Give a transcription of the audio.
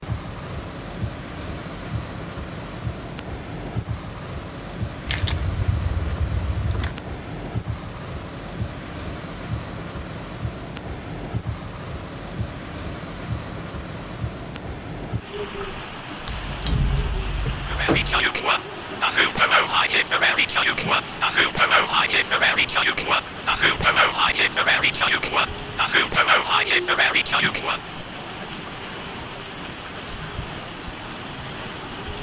(no speech)